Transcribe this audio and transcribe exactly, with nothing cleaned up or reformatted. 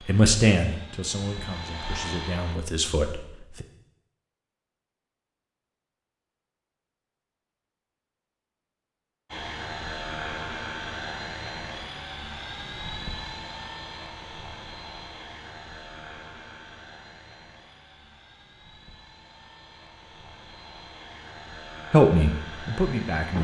It must stand until someone comes and pushes it down with his foot. Help me and put me back in